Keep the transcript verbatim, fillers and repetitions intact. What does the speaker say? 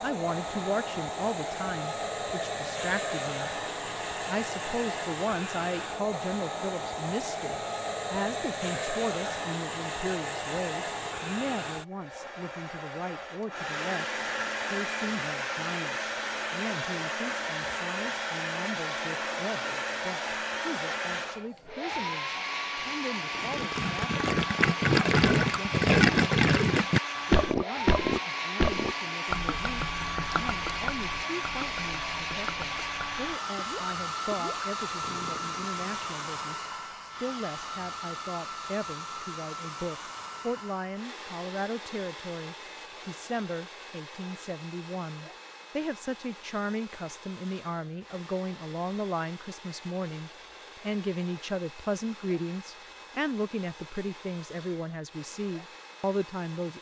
I wanted to watch him all the time, which distracted me. I suppose for once I called General Phillips Mister as they came toward us in their imperious way, never once looking to the right or to the left. They seemed like giants, and to increase in size and numbers with every step. We were actually prisoners, and in the college as I had thought ever to handle an international business, still less had I thought ever to write a book. Fort Lyon, Colorado Territory, December eighteen seventy-one. They have such a charming custom in the Army of going along the line Christmas morning and giving each other pleasant greetings and looking at the pretty things everyone has received. All the time those